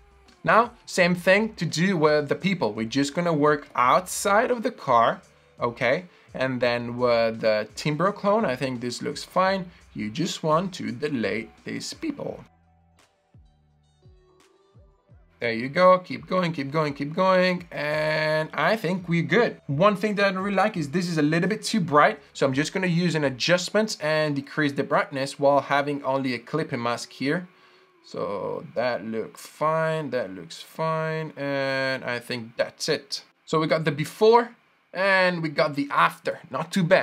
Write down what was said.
Now, same thing to do with the people. We're just gonna work outside of the car, okay? And then with the timber clone, I think this looks fine. You just want to delete these people. There you go, keep going, keep going, keep going, and I think we're good. One thing that I don't really like is this is a little bit too bright, so I'm just gonna use an adjustment and decrease the brightness while having only a clipping mask here. So that looks fine, and I think that's it. So we got the before and we got the after, not too bad.